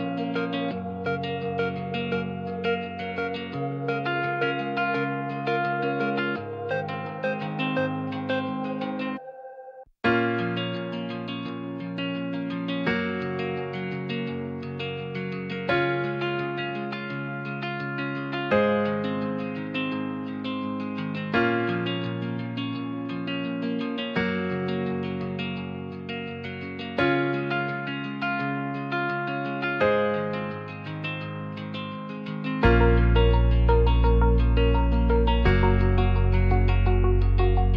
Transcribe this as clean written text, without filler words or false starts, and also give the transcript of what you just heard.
(no speech)